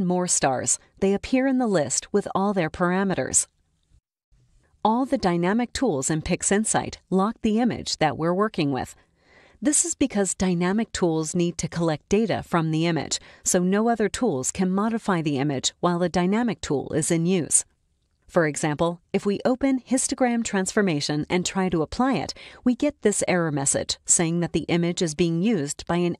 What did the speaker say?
more stars. They appear in the list with all their parameters. All the dynamic tools in PixInsight lock the image that we're working with. This is because dynamic tools need to collect data from the image, so no other tools can modify the image while the dynamic tool is in use. For example, if we open Histogram Transformation and try to apply it, we get this error message saying that the image is being used by an